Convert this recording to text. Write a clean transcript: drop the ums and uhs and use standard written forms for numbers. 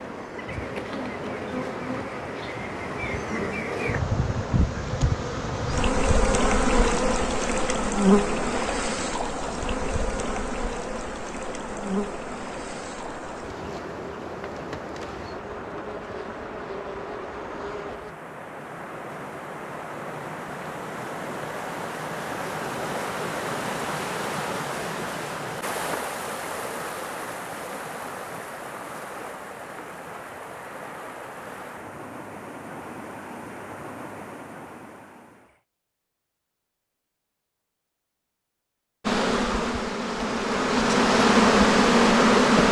(no speech)